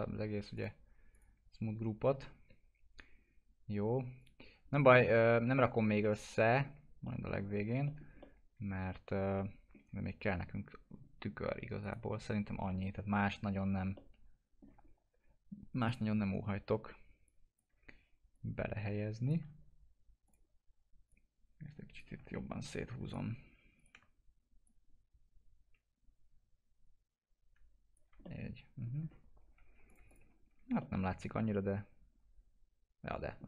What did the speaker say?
az egész ugye smooth groupot. Jó. Nem baj, nem rakom még össze, majd a legvégén, mert még kell nekünk tükör igazából, szerintem annyi, tehát más nagyon nem óhajtok belehelyezni. Ezt egy kicsit itt jobban széthúzom. Így. Hát nem látszik annyira, de... Ja, de